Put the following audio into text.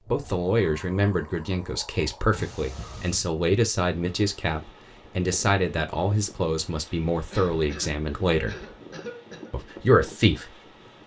Both the lawyers remembered Grodyenko's case perfectly, and so laid aside Mitya's cap and decided that all his clothes must be more thoroughly examined later. "You're a thief,"